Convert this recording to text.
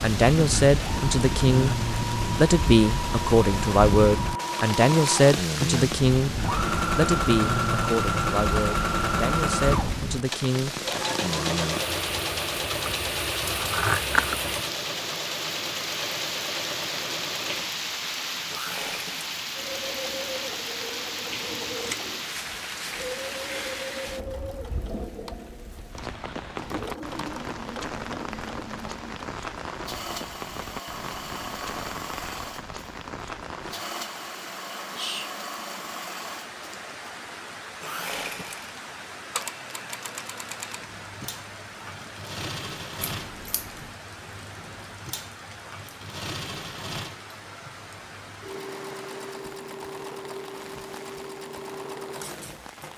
And Daniel said unto the king, Let it be according to thy word. And Daniel said unto the king, Let it be according to thy word. And Daniel said unto the king,